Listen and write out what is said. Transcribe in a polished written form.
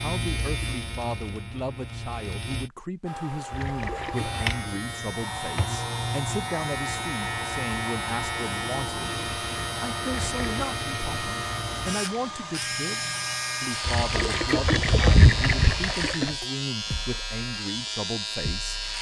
How the earthly father would love a child who would creep into his room with angry, troubled face and sit down at his feet, saying when asked what he wanted, "I feel so lucky, Papa, and I want to get big." The father would love a child who would creep into his room with angry, troubled face